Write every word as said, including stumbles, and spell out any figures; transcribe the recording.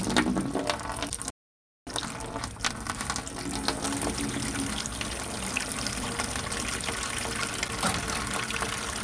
(no speech)